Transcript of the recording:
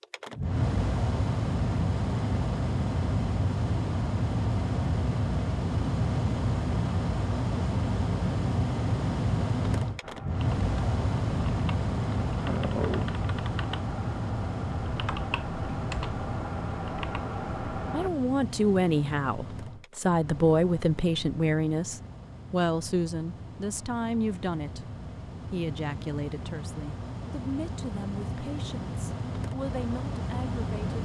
I don't want to anyhow, sighed the boy with impatient weariness. Well, Susan, this time you've done it, he ejaculated tersely. Submit to them with patience. Will they not aggravate